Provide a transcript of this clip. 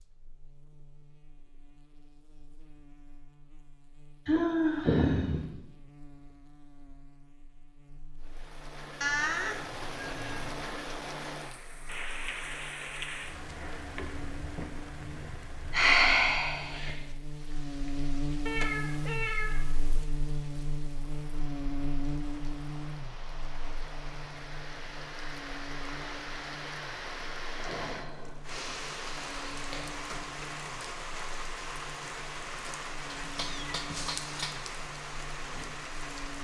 (no speech)